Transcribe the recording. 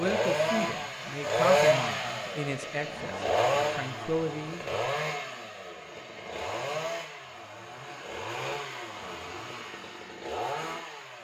Political freedom may compromise in its excess tranquility.